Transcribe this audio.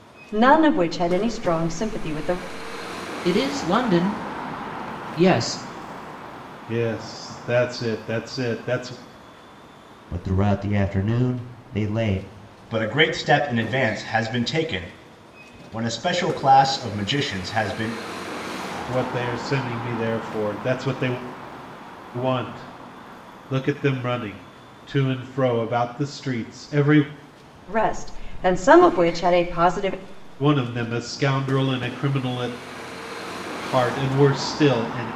none of which had any strong sympathy with the... It is London. Yes. Yes, that's it. But throughout the afternoon, they lay. But a great step in advance has been taken when a special class of magicians has been... What they are sending me there for. That's what they want. Look at them running to and fro about the streets, every rest, and some of which had a positive... One of them a scoundrel and a criminal at heart, and worse still, an